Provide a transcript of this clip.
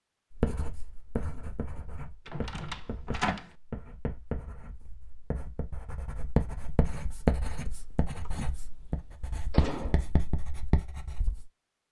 (no speech)